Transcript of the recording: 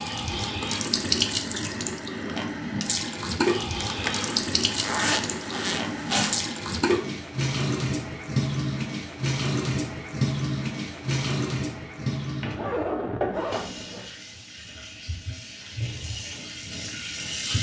(no speech)